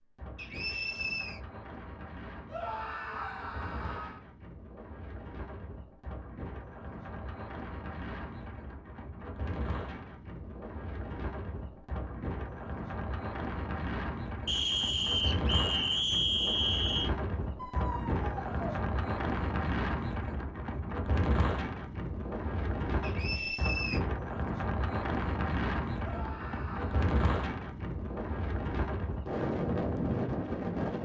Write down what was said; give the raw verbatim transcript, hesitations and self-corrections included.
(no speech)